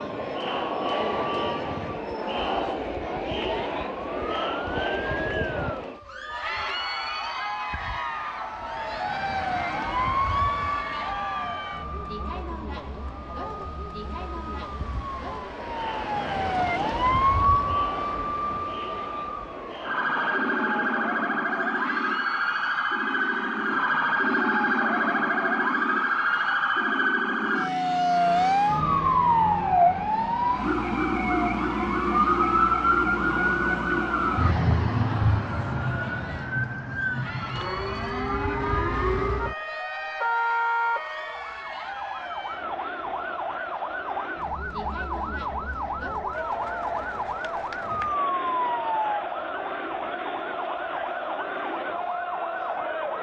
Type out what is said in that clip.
(no speech)